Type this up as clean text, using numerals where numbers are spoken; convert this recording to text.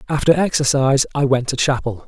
After exercise, I went to chapel.